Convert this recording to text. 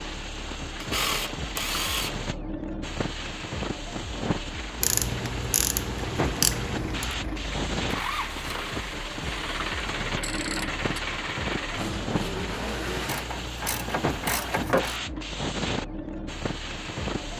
(no speech)